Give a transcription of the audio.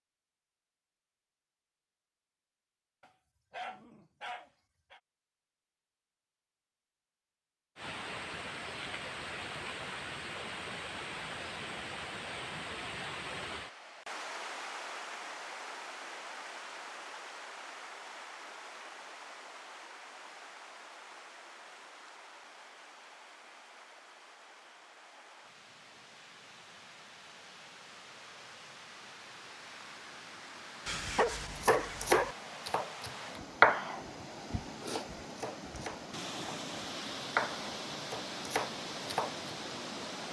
(no speech)